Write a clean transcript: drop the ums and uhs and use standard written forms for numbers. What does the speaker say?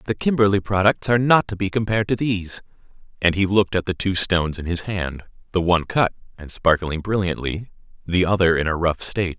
The Kimberly products are not to be compared to these." And he looked at the 2 stones in his hand, the one cut and sparkling brilliantly, the other in a rough state.